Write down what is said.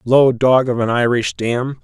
low dog of an Irish dam,